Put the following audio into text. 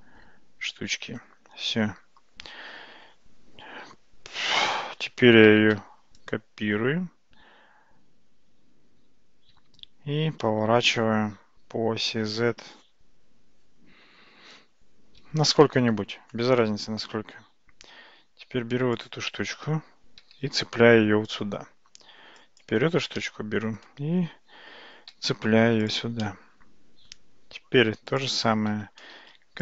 штучки. Все. Теперь я ее копирую и поворачиваю по оси Z на сколько-нибудь, без разницы насколько. Теперь беру вот эту штучку и цепляю ее вот сюда. Теперь эту штучку беру и цепляю ее сюда. Теперь то же самое.